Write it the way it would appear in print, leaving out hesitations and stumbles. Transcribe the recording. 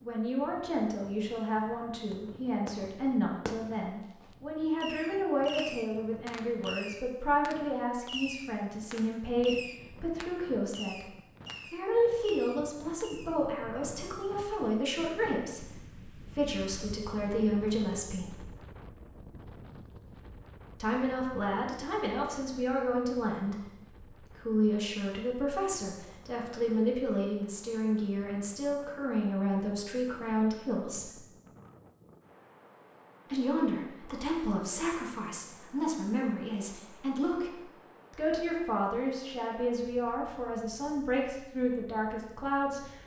"When you are gentle you shall have one too," he answered, "and not till then." When he had driven away the tailor with angry words, but privately asking his friend to see him paid, Petruchio said, "Verily feel those blessed bow arrows tickling the fellow in the short ribs," vigorously declared the younger Gillespie. "Time enough, lad, time enough, since we are going to land," coolly assured the professor, deftly manipulating the steering gear and still currying around those tree-crowned hills. "And yonder, the Temple of Sacrifice, unless my memory is, and look—" "Go to your fathers, shabby as we are, for as the sun breaks through the darkest clouds